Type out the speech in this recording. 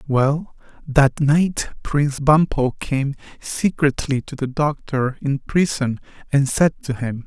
Well, that night Prince Bumpo came secretly to the doctor in prison and said to him,